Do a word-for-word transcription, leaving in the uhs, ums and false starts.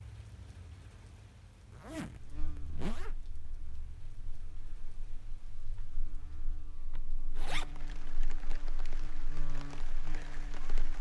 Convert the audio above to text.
(no speech)